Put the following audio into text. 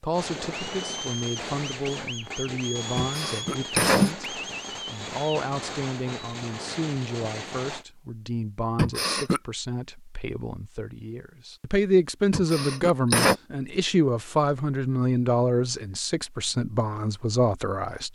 Call certificates were made fundable in 30-year bonds at 8%, and all outstanding on the ensuing July 1st were deemed bonds at 6%, payable in 30 years. To pay the expenses of the government, an issue of $500 million in 6% bonds was authorized.